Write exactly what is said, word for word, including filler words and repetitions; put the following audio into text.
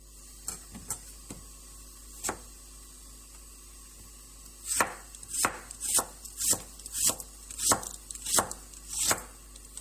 (no speech)